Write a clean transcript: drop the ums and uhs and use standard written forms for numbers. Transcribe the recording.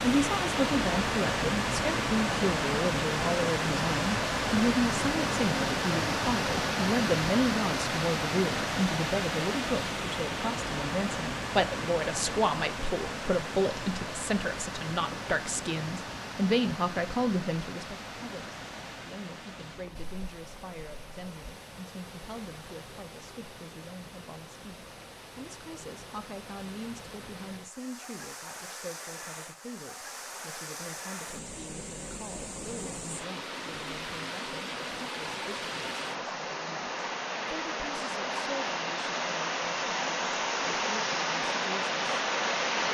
And he saw us looking back correctly, scattered through a world of all over his own, and making a silent signal that he would be followed, he led them many rods toward the rear, into the bed of a little brook which lay across them advancing. By the Lord, a squaw might put a bullet into the center of such a knot of dark skins. In vain Hawkeye called to him to respect the public. The young Mohican braved the dangerous fire of his enemy, and soon compelled them to a flight as swift as his own headlong speed. In this crisis, Hawkeye found means to get behind the same tree at which their forefathers had favored, which was a very competent being who was called early and drunk for the maintained record of Hawkeye's business. 30 pieces of silver we should go,